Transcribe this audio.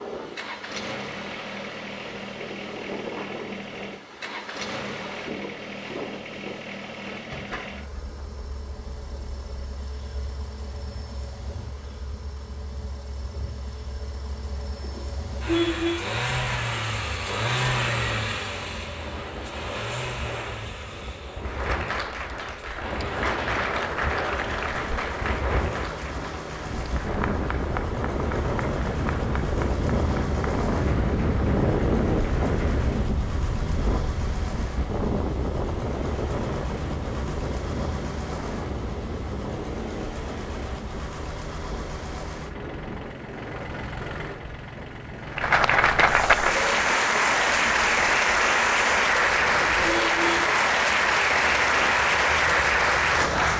(no speech)